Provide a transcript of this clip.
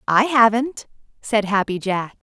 I haven't, said Happy Jack.